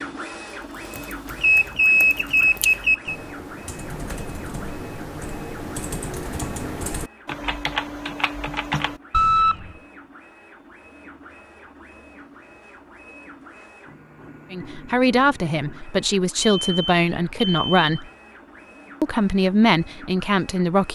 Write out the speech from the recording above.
Hurried after him, but she was chilled to the bone and could not run. A company of men encamped in the rocky